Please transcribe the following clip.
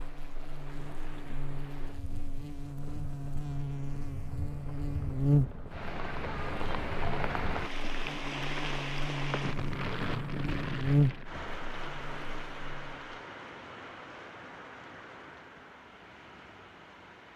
(no speech)